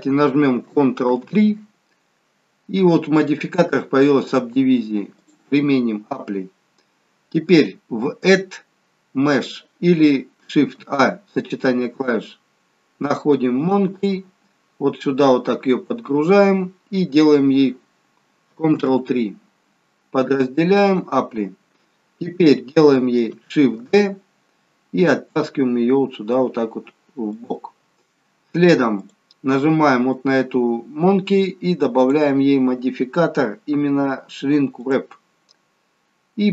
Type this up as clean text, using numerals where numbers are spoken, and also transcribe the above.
Нажмем Ctrl-3. И вот в модификаторах появилась сабдивизия. Применим Apply. Теперь в Add Mesh или Shift-A, сочетание клавиш, находим Monkey. Вот сюда вот так ее подгружаем и делаем ей Ctrl-3. Подразделяем Apply. Теперь делаем ей Shift-D и оттаскиваем ее вот сюда вот так вот в бок. Следом нажимаем вот на эту Monkey и добавляем ей модификатор именно Shrink Wrap.